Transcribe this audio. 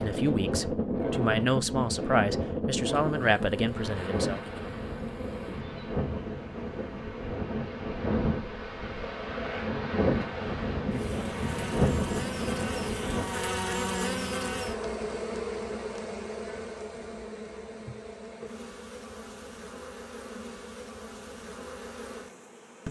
In a few weeks, to my no small surprise, Mr. Solomon Rapid again presented himself.